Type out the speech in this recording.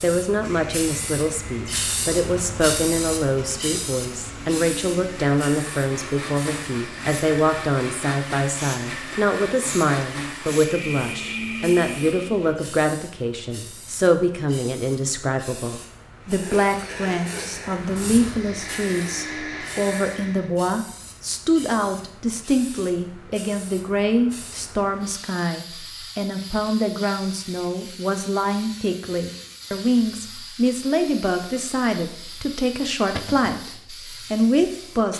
There was not much in this little speech, but it was spoken in a low, sweet voice, and Rachel looked down on the ferns before her feet as they walked on side by side, not with a smile, but with a blush, and that beautiful look of gratification, so becoming and indescribable. The black branches of the leafless trees over in the Bois stood out distinctly against the gray, stormy sky, and upon the ground snow was lying thickly. Her wings, Miss Ladybug decided to take a short flight, and with Buzz